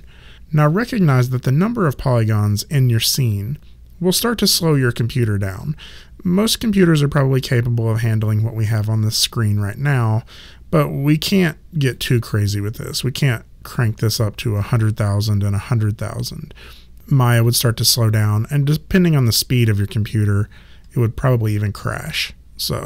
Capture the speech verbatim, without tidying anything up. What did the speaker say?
Now recognize that the number of polygons in your scene will start to slow your computer down. Most computers are probably capable of handling what we have on the screen right now, but we can't get too crazy with this. We can't crank this up to one hundred thousand and one hundred thousand. Maya would start to slow down, and depending on the speed of your computer, it would probably even crash. So